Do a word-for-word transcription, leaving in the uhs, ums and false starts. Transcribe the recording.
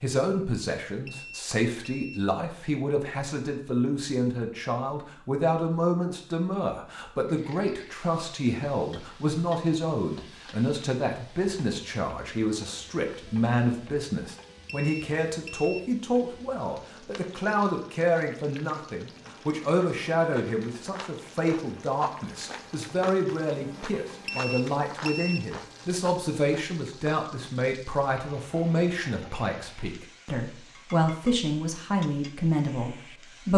His own possessions, safety, life, he would have hazarded for Lucy and her child without a moment's demur. But the great trust he held was not his own, and as to that business charge, he was a strict man of business. When he cared to talk, he talked well, but the cloud of caring for nothing, which overshadowed him with such a fatal darkness, was very rarely pierced by the light within him. This observation was doubtless made prior to the formation of Pike's Peak. While fishing was highly commendable,